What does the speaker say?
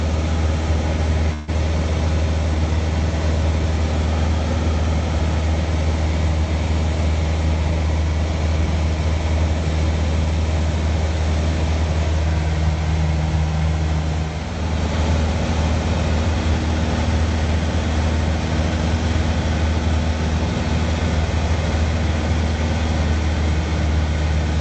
(no speech)